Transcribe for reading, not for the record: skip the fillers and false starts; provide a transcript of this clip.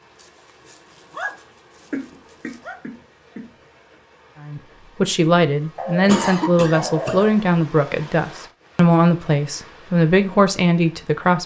which she lighted, and then sent the little vessel floating down the brook at dusk. Animal on the place, from the big horse Andy to the cross